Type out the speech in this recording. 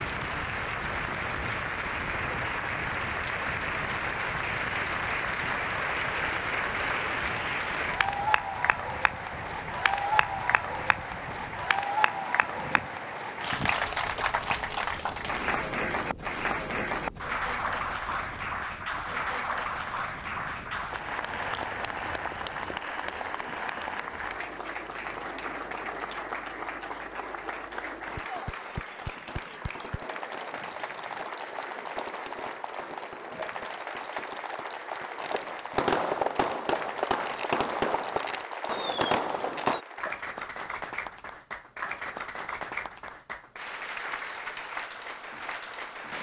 (no speech)